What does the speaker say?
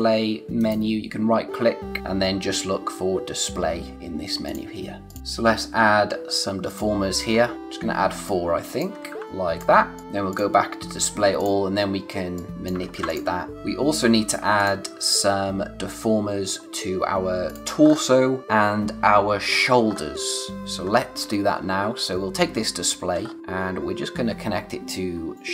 display menu, you can right click and then just look for display in this menu here. So let's add some deformers here. I'm just going to add 4, I think, like that. Then we'll go back to display all and then we can manipulate that. We also need to add some deformers to our torso and our shoulders. So let's do that now. So we'll take this display and we're just going to connect it to